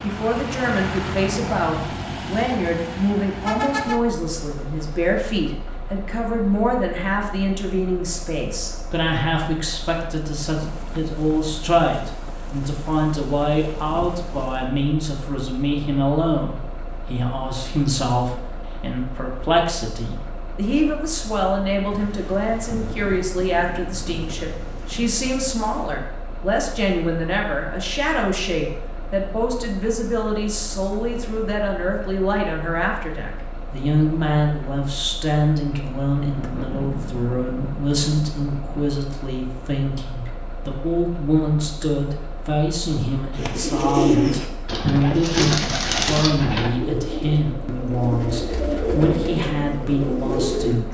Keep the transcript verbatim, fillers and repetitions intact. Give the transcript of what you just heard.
Before the German could face about, Lanyard, moving almost noiselessly in his bare feet, had covered more than half the intervening space. Could I have expected to set it all straight, and to find a way out by means of Razumihin alone? He asked himself in perplexity. The heave of the swell enabled him to glance in curiously after the steamship. She seemed smaller, less genuine than ever, a shadow shape that boasted visibility solely through that unearthly light on her afterdeck. The young man, left standing alone in the middle of the room, listened inquisitively, thinking. The old woman stood facing him in silence and looking inquiringly at him once, when he had been lost in